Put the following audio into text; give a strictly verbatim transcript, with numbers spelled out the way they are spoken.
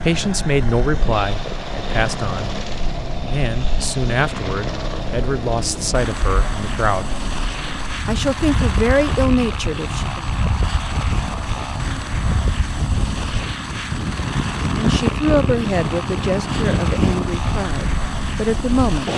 Patience made no reply and passed on, and, soon afterward, Edward lost sight of her in the crowd. I shall think her very ill-natured if she died. And she threw up her head with a gesture of angry pride, but at the moment